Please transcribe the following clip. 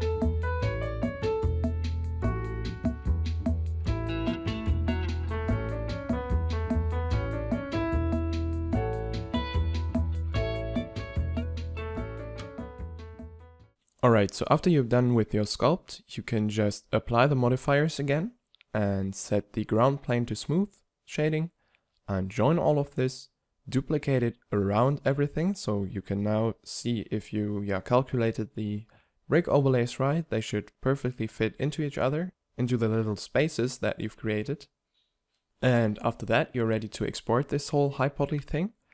Alright, so after you're done with your sculpt, you can just apply the modifiers again and set the ground plane to smooth shading and join all of this, duplicate it around everything, so you can now see if you calculated the rig overlays right, they should perfectly fit into each other, into the little spaces that you've created. And after that, you're ready to export this whole high poly thing.